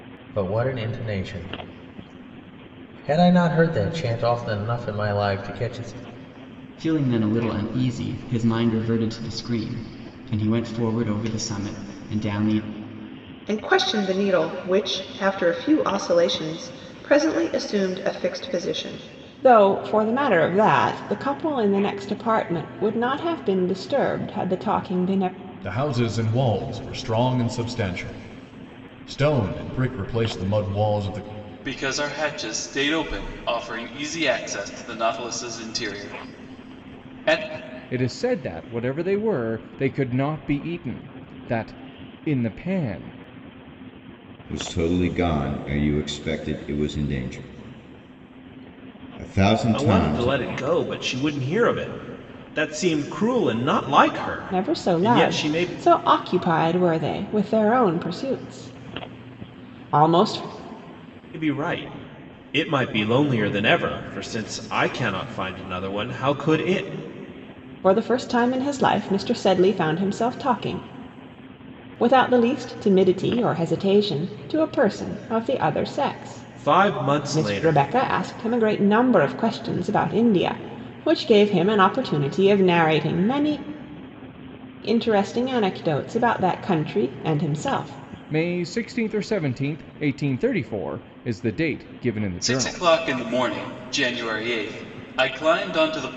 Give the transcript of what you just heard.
But what an intonation! Had I not heard that chant often enough in my life to catch its... Feeling then a little uneasy, his mind reverted to the screen, and he went forward over the summit and down the... and questioned the needle, which, after a few oscillations, presently assumed a fixed position. Though, for the matter of that, the couple in the next apartment would not have been disturbed had the talking been... The houses and walls were strong and substantial. Stone and brick replaced the mud walls of the... Because our hatches stayed open, offering easy access to the Nautilus's interior. It is said that, whatever they were, they could not be eaten. That, in the pan... was totally gone, or you expected it was in danger. 1,000 times... I wanted to let it go, but she wouldn't hear of it. That seemed cruel and not like her. Never so loud. And yet she may... So occupied were they with their own pursuits. Almost... You'd be right. It might be lonelier than ever, for since I cannot find another one, how could it? For the first time in his life, Mr. Sedley found himself talking, without the least timidity or hesitation, to a person of the other sex. 5 months later... Rebecca asked him a great number of questions about India, which gave him an opportunity of narrating many interesting anecdotes about that country and himself. May 16th or 17th, 1834, is the date given in the journal. 6 o'clock in the morning, January 8th, I climbed onto the